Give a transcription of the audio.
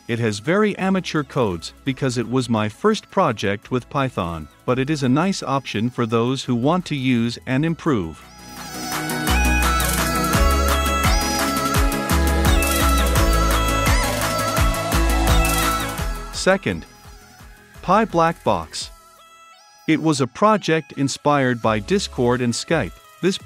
It has very amateur codes because it was my first project with Python, but it is a nice option for those who want to use and improve. Second, PyBlackbox. It was a project inspired by Discord and Skype. This